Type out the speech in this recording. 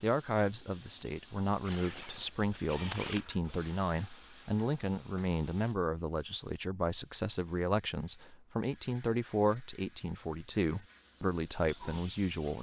The archives of the state were not removed to Springfield until 1839, and Lincoln remained a member of the legislature by successive re-elections from 1834 to 1842, more orderly type than was usual